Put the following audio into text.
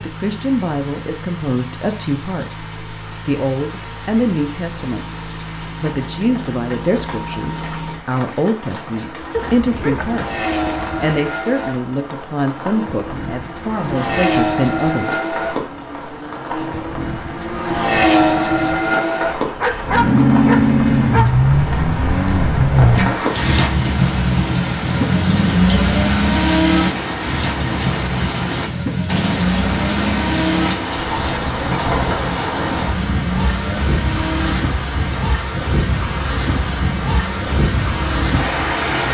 The Christian Bible is composed of two parts, the Old and the New Testament. But the Jews divided their scriptures, our Old Testament, into three parts, and they certainly looked upon some books as far more sacred than others.